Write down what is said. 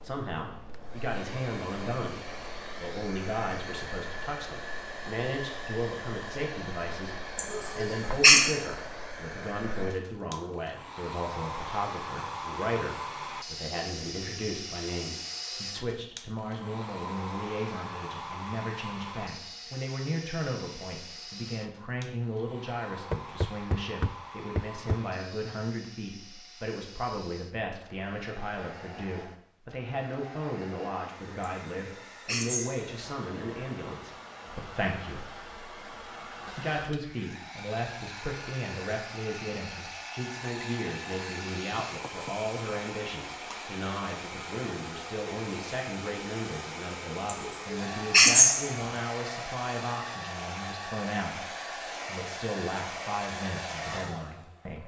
Somehow, he got his hands on a gun, though only guides were supposed to touch them, managed to overcome its safety devices, and then pulled the trigger with the gun pointed the wrong way. There was also a photographer and writer, but they hadn't been introduced by name. He'd switched to Mars Normal when he was a liaison agent and never changed back. When they were near turnover point, he began cranking the little gyroscope to swing the ship. It would miss him by a good 100 feet, but it was probably the best the amateur pilot could do. But they had no phone in the lodge where the guide lived, and no way to summon an ambulance. Thank you. He got to his feet and left as quickly and directly as he had entered. She'd spent years making him the outlet for all her ambitions, denied because women were still only second-rate members of medical lobbies. There would be exactly 1 hour's supply of oxygen when he was thrown out, and it still lacked 5 minutes of the deadline.